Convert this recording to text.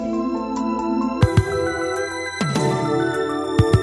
(no speech)